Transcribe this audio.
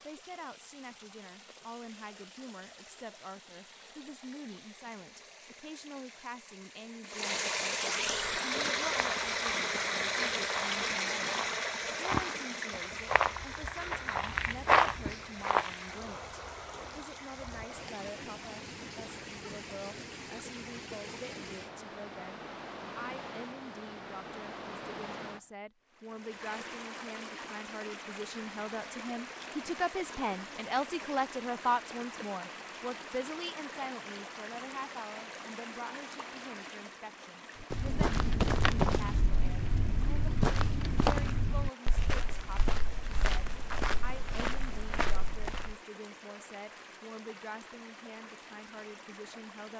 They set out soon after dinner, all in high good humor except Arthur, who was moody and silent, occasionally casting an angry glance at Elsa, and who had not much resistance to the duties of maintaining order. No one seemed to notice it, and for some time nothing occurred to mar their enjoyment. "Is it not a nice letter, Papa?" asked the little girl, as he refolded it and gave it to her again. "I am indeed, Doctor," Mr. Dinsmore said, warmly grasping the hand the kind-hearted physician held out to him. He took up his pen, and Elsie collected her thoughts once more, worked busily and silently for another half hour, and then brought her cheek to him for inspection. His answer was with an impassible air. "I am very, very full of mistakes, Papa," she said. "I am indeed, Doctor," Mr. Dinsmore said, warmly grasping the hand the kind-hearted physician held out